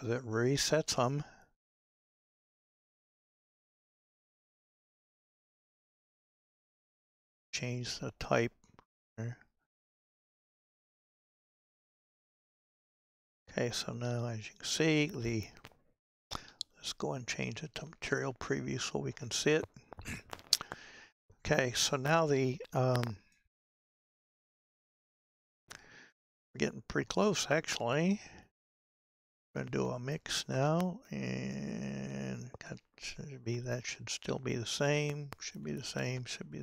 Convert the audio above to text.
that resets them. Change the type. Okay, so now as you can see, let's go and change it to material preview so we can see it. Okay, so now we're getting pretty close actually. I'm going to do a mix now, and that should still be the same. Should be the same.